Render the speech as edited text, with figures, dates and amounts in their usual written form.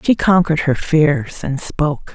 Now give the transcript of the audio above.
She conquered her fears and spoke.